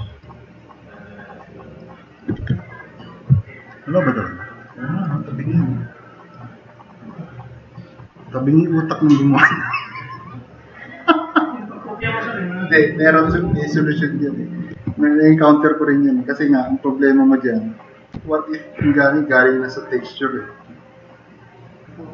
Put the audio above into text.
Ano ba ito? Tabingi mo. Tabingi utak ng gumawa. Hindi, meron solution dyan eh. Na-encounter ko rin yun. Kasi nga, ang problema mo dyan, what if yung galing na sa texture eh.